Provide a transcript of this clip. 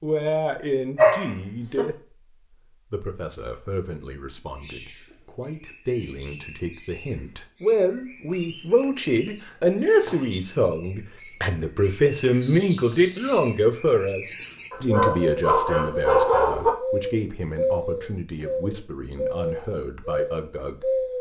Where indeed? The professor fervently responded, quite failing to take the hint. Well, we wrote in a nursery song, and the professor mingled it longer for us. Seemed to be adjusting the bear's collar, which gave him an opportunity of whispering unheard by Uggug.